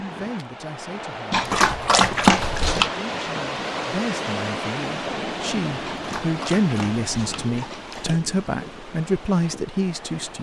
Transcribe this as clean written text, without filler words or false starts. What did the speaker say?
In vain did I say to her, "There's the man for you." She, who generally listens to me, turns her back and replies that he is too stupid.